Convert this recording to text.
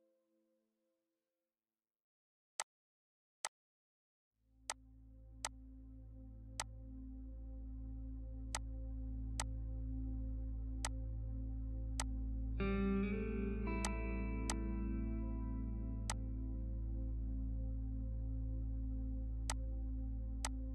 (no speech)